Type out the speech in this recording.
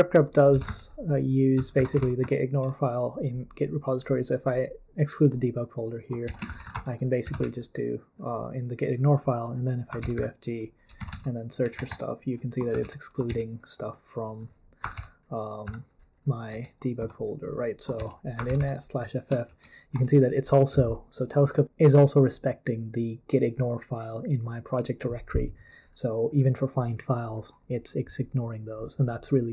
grub does use basically the git ignore file in Git repository. So if I exclude the debug folder here, I can basically just do in the git ignore file, and then if I do fg and then search for stuff, you can see that it's excluding stuff from my debug folder, right? So, and in /ff, you can see that it's also, so Telescope is also respecting the git ignore file in my project directory. So even for find files, it's ignoring those, and that's really